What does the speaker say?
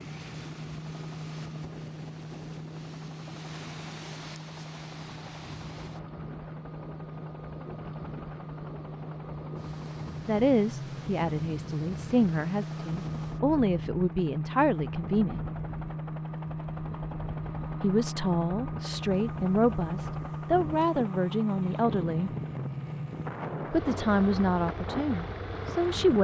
That is," he added hastily, seeing her hesitate, "only if it would be entirely convenient." He was tall, straight, and robust, though rather verging on the elderly, but the time was not opportune, so she waited.